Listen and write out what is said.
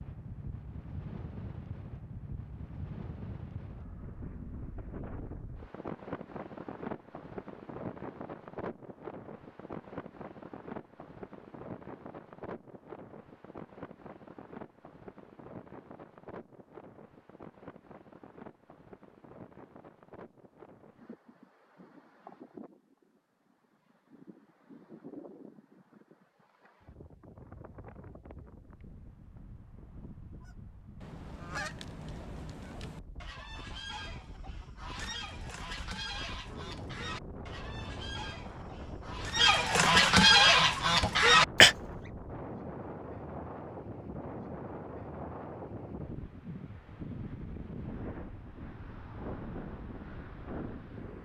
(no speech)